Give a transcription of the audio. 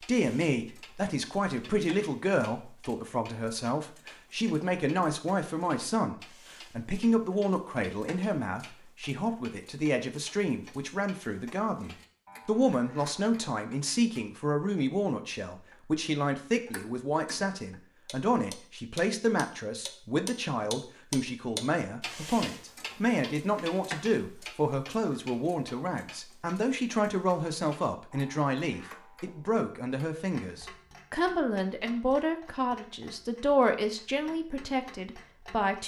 "Dear me, that is quite a pretty little girl," thought the frog to herself. "She would make a nice wife for my son." And picking up the walnut cradle in her mouth, she hopped with it to the edge of a stream which ran through the garden. The woman lost no time in seeking for a roomy walnut shell, which she lined thickly with white satin, and on it she placed the mattress with the child, whom she called Maya, upon it. Maya did not know what to do, for her clothes were worn to rags, and though she tried to roll herself up in a dry leaf, it broke under her fingers. Cumberland and Border cottages, the door is generally protected by